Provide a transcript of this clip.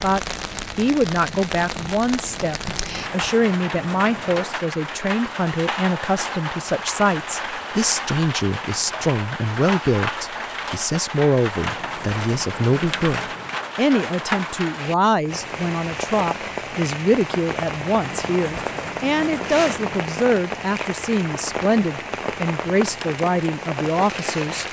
but he would not go back one step, assuring me that my horse was a trained hunter and accustomed to such sights. This stranger is strong and well-built. He says, moreover, that he is of noble birth. Any attempt to rise when on a trot is ridiculed at once here, and it does look absurd after seeing the splendid and graceful riding of the officers.